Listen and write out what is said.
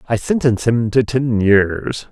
I sentenced him to 10 years.